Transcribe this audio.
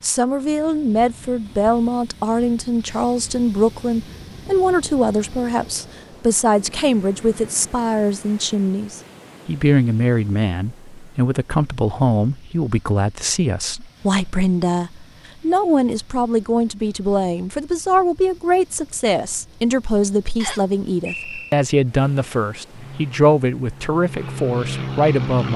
Somerville, Medford, Belmont, Arlington, Charleston, Brooklyn, and one or two others perhaps, besides Cambridge with its spires and chimneys. He being a married man, and with a comfortable home, he will be glad to see us. Why, Brenda, no one is probably going to be to blame, for the bazaar will be a great success, interposed the peace-loving Edith. As he had done the first, he drove it with terrific force right above